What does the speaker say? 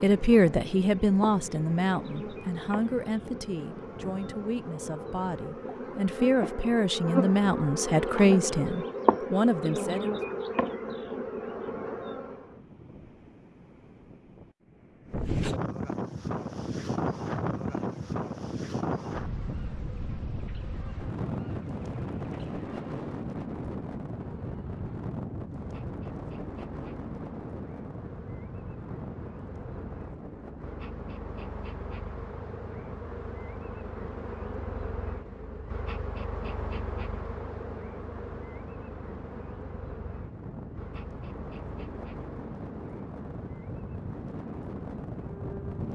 It appeared that he had been lost in the mountain, and hunger and fatigue, joined to weakness of body, and fear of perishing in the mountains had crazed him. One of them said,